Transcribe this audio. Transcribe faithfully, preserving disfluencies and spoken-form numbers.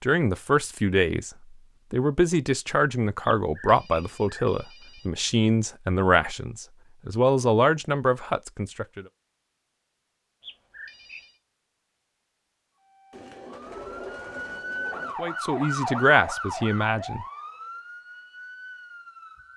During the first few days, they were busy discharging the cargo brought by the flotilla, the machines and the rations, as well as a large number of huts constructed. Quite so easy to grasp as he imagined.